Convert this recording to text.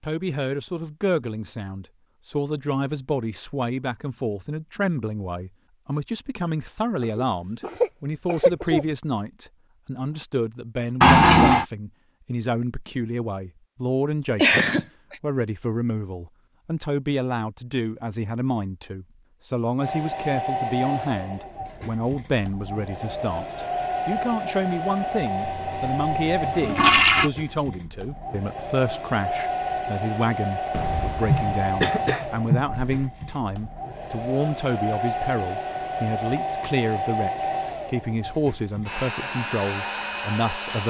Toby heard a sort of gurgling sound, saw the driver's body sway back and forth in a trembling way, and was just becoming thoroughly alarmed when he thought of the previous night and understood that Ben was laughing in his own peculiar way. Lord and Jacobs were ready for removal, and Toby allowed to do as he had a mind to, so long as he was careful to be on hand when old Ben was ready to start. You can't show me one thing that the monkey ever did because you told him to. Him at the first crash that his wagon was breaking down, and without having time to warn Toby of his peril, he had leaped clear of the wreck, keeping his horses under perfect control and thus averting